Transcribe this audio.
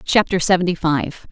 Chapter 75.